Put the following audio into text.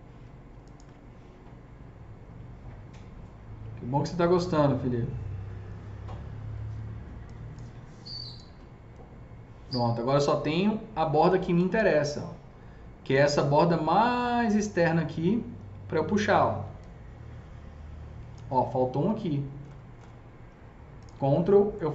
Que bom que você está gostando, Felipe. Pronto, agora eu só tenho a borda que me interessa, ó, que é essa borda mais externa aqui para eu puxar. Ó, faltou um aqui. Ctrl, eu